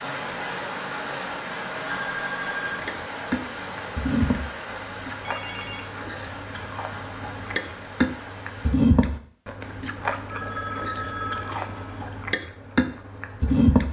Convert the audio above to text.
(no speech)